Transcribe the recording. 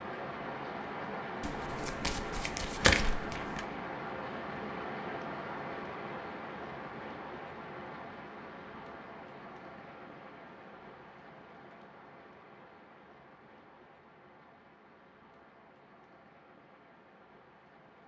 (no speech)